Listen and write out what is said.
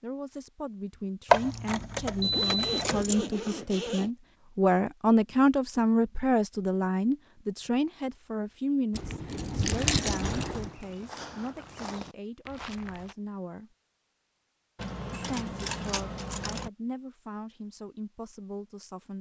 There was a spot between Tring and Cheddington, according to his statement, where, on account of some repairs to the line, the train had for a few minutes slowed down to a pace not exceeding 8 or 10 miles an hour. Thank you, Ford, I had never found him so impossible to soften